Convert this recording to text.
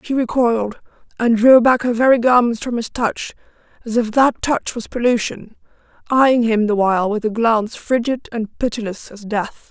She recoiled, and drew back her very garments from his touch, as if that touch was pollution, eyeing him the while with a glance frigid and pitiless as death.